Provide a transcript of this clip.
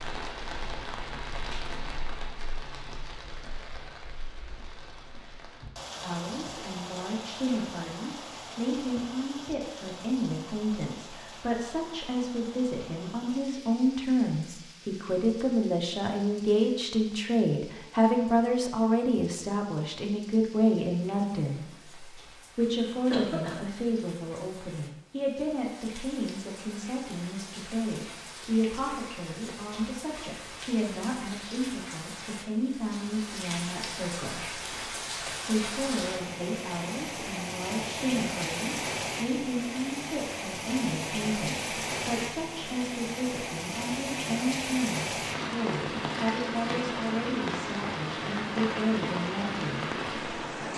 Towels and large dinner parties made him unfit for any acquaintance, but such as would visit him on his own terms. He quitted the militia and engaged in trade, having brothers already established in a good way in London, which afforded him a favorable opening. He had been at the pains of consulting Mr. Gray, the apothecary, on the subject. He had not had intercourse with any family beyond that circle. His dinner at late hours and large dinner parties made him unfit for any acquaintance, but such as would visit him on his own terms, having brothers already established in a good way in London,